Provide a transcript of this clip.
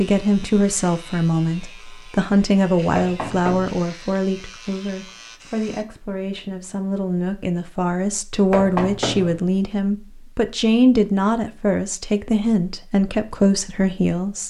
to get him to herself for a moment, the hunting of a wild flower or a four-leaved clover, or the exploration of some little nook in the forest toward which she would lead him. But Jane did not at first take the hint and kept close at her heels.